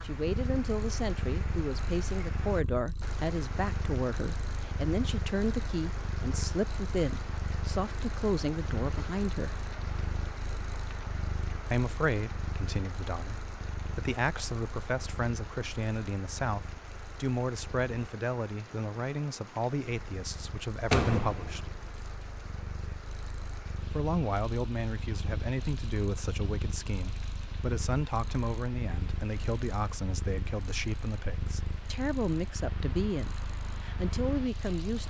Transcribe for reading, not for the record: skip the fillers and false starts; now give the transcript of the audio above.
She waited until the sentry, who was pacing the corridor, had his back toward her, and then she turned the key and slipped within, softly closing the door behind her. "I am afraid," continued the daughter, "that the acts of the professed friends of Christianity in the South do more to spread infidelity than the writings of all the atheists which have ever been published." For a long while the old man refused to have anything to do with such a wicked scheme, but his son talked him over in the end, and they killed the oxen as they had killed the sheep and the pigs. Terrible mix-up to be in. Until we become used